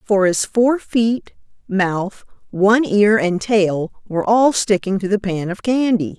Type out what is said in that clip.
for his 4 feet, mouth, 1 ear, and tail were all sticking to the pan of candy.